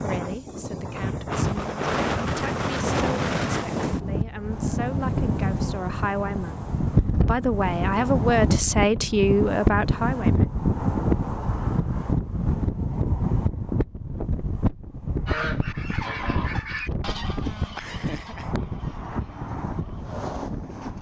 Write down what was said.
"Really?" said the Count, somewhat. He attacked me so unexpectedly, and so like a ghost or a highwayman. By the way, I have a word to say to you about highwaymen.